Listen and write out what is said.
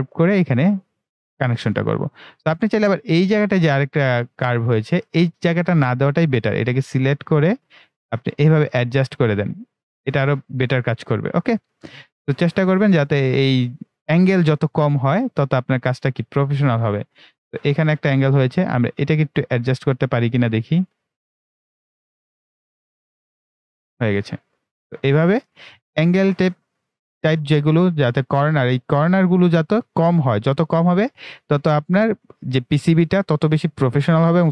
করে এখানে কানেকশনটা করব। তো আপনি চাইলে আবার এই জায়গাটায় যে আরেকটা কার্ভ হয়েছে এই জায়গাটা না দেওয়াটাই বেটার। এটাকে সিলেক্ট করে আপনি এইভাবে অ্যাডজাস্ট করে দেন, এটা আরো বেটার কাজ করবে। ওকে, তো চেষ্টা করবেন যাতে এই অ্যাঙ্গেল যত কম হয় তত আপনার কাজটা কি প্রফেশনাল হবে। তো এখানে একটা অ্যাঙ্গেল হয়েছে, আমরা এটাকে একটু অ্যাডজাস্ট করতে পারি কিনা দেখি। হয়ে গেছে। তো এইভাবে অ্যাঙ্গেল টাইপ যেগুলো যাতে কর্নার, এই কর্নারগুলো যত কম হয়, যত কম হবে তত আপনার যে পিসিবিটা তত বেশি প্রফেশনাল হবে এবং